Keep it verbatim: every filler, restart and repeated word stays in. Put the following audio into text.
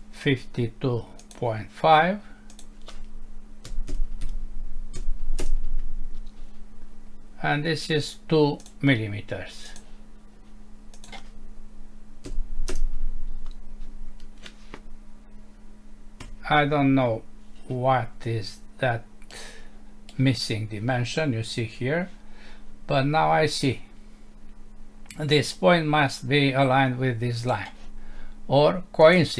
fifty-two point five, and this is two millimeters. I don't know what is that missing dimension you see here, but now I see this point must be aligned with this line or coincident.